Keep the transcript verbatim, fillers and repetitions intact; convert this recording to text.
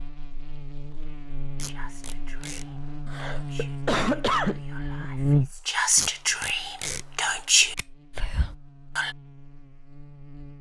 Just a dream. Your life is just a dream, don't you?